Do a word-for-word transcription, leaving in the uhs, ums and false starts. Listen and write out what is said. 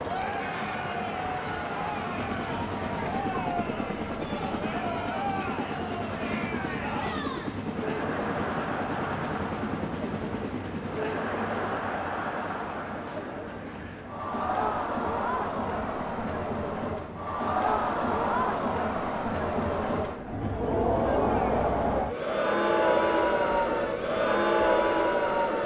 (no speech)